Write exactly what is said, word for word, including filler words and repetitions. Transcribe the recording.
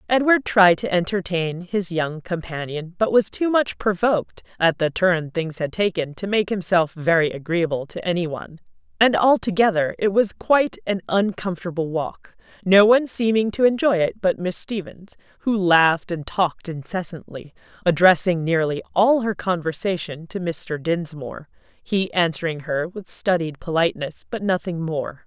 Edward tried to entertain his young companion, but was too much provoked at the turn things had taken to make himself very agreeable to anyone. And altogether it was quite an uncomfortable walk, no one seeming to enjoy it but Miss Stevens, who laughed and talked incessantly, addressing nearly all her conversation to Mister Dinsmore, he answering her with studied politeness, but nothing more.